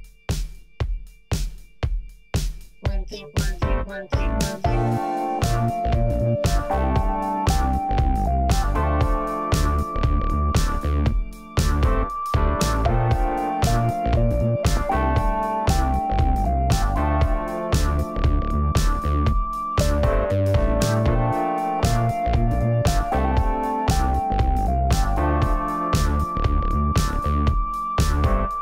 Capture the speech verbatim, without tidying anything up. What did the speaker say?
Monkey, monkey, monkey, monkey.